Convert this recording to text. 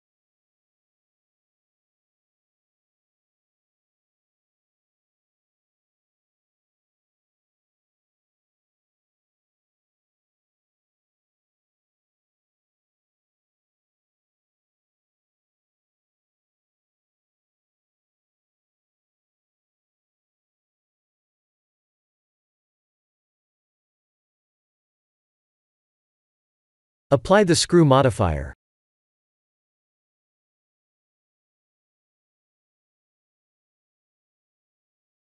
Apply the screw modifier.